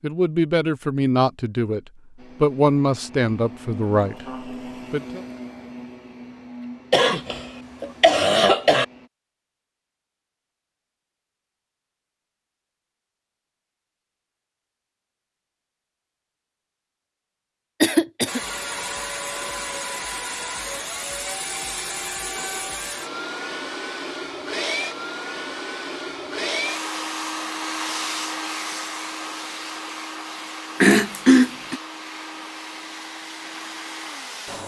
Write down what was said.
It would be better for me not to do it, but one must stand up for the right. But